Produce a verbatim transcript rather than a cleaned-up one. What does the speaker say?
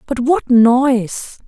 But what noise!